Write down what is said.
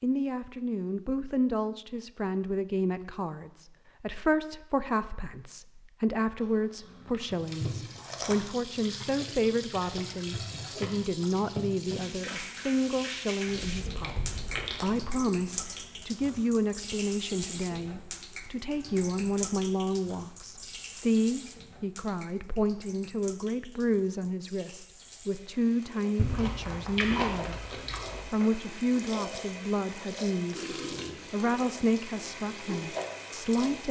In the afternoon, Booth indulged his friend with a game at cards, at first for halfpence, and afterwards for shillings, when fortune so favoured Robinson that he did not leave the other a single shilling in his pocket. "I promise to give you an explanation today, to take you on one of my long walks. See," he cried, pointing to a great bruise on his wrist, with 2 tiny punctures in the middle of it, from which a few drops of blood had oozed. "A rattlesnake has struck him. Slight